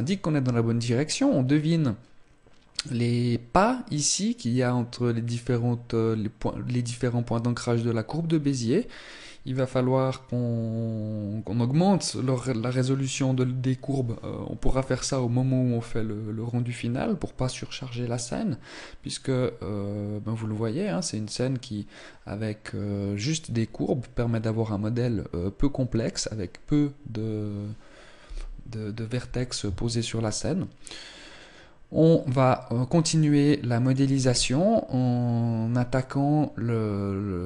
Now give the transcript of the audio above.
indique qu'on est dans la bonne direction. On devine les pas ici qu'il y a entre les différents points d'ancrage de la courbe de Bézier. Il va falloir qu'on augmente la résolution des courbes. On pourra faire ça au moment où on fait le rendu final pour pas surcharger la scène, puisque vous le voyez, hein, c'est une scène qui, avec juste des courbes, permet d'avoir un modèle peu complexe, avec peu de vertex posés sur la scène. On va continuer la modélisation en attaquant